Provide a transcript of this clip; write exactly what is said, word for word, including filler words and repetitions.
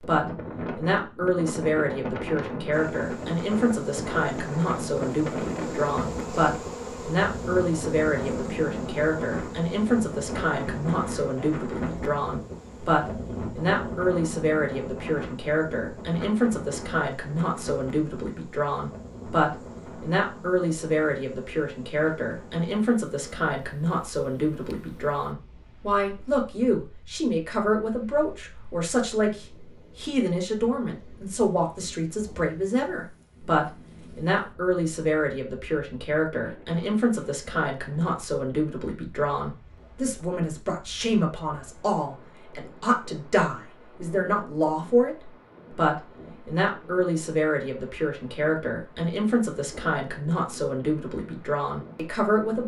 But in that early severity of the Puritan character, an inference of this kind could not so indubitably be drawn. But in that early severity of the Puritan character, an inference of this kind could not so indubitably be drawn. But in that early severity of the Puritan character, an inference of this kind could not so indubitably be drawn. But in that early severity of the Puritan character, an inference of this kind could not so indubitably be drawn. Why, look you, she may cover it with a brooch, or such like heathenish adornment, and so walk the streets as brave as ever. But in that early severity of the Puritan character, an inference of this kind could not so indubitably be drawn. This woman has brought shame upon us all, and ought to die. Is there not law for it? But in that early severity of the Puritan character, an inference of this kind could not so indubitably be drawn. They cover it with a